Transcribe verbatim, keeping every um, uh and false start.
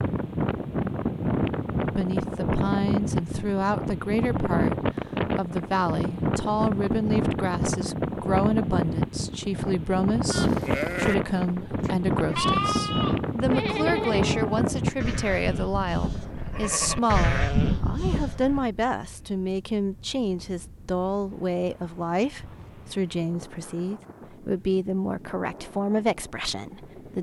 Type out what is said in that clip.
Beneath the pines and throughout the greater part of the valley, tall ribbon-leaved grasses grow in abundance, chiefly bromus, triticum, and agrostis. The McClure Glacier, once a tributary of the Lyell, is smaller. I have done my best to make him change his dull way of life, Sir James proceeds. Would be the more correct form of expression. The